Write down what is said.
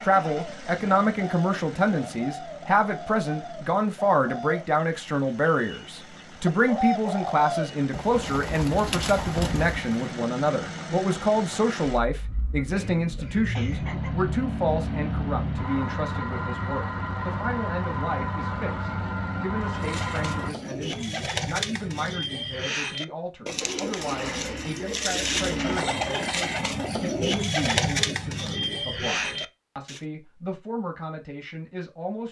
Travel, economic and commercial tendencies have at present gone far to break down external barriers, to bring peoples and classes into closer and more perceptible connection with one another. What was called social life, existing institutions, were too false and corrupt to be entrusted with this work. The final end of life is fixed. Given the state strength of this end in view, not even minor details are to be altered. Otherwise, a democratic criterion can only be consistently applied. Philosophy, the former connotation is almost